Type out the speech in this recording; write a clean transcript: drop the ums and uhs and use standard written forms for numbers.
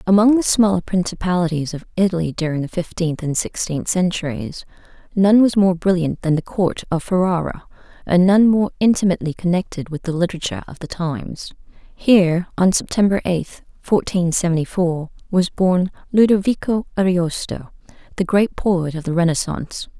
Among the smaller principalities of Italy during the 15th and 16th centuries, none was more brilliant than the court of Ferrara, and none more intimately connected with the literature of the times. Here, on September 8, 1474, was born Ludovico Ariosto, the great poet of the Renaissance.